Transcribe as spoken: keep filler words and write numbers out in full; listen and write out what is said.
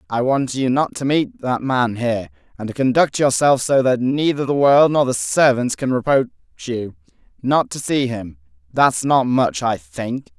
I want you not to meet that man here, and to conduct yourself so that neither the world nor the servants can reproach you. Not to see him. That's not much, I think.